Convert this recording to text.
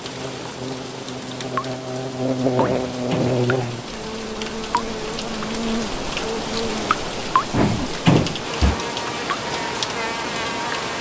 (no speech)